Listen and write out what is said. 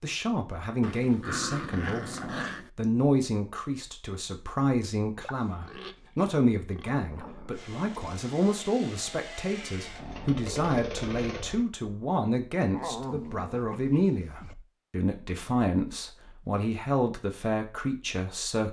The sharper having gained the second also, the noise increased to a surprising clamour, not only of the gang, but likewise of almost all the spectators, who desired to lay 2 to 1 against the brother of Emilia, in defiance, while he held the fair creature circled